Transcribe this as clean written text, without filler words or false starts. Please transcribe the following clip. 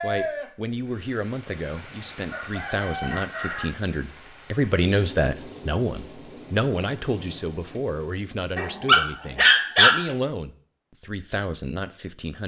Why, when you were here a month ago, you spent 3,000, not 1,500. Everybody knows that. No one. No one. I told you so before, or you've not understood anything. Let me alone. 3,000, not 1,500.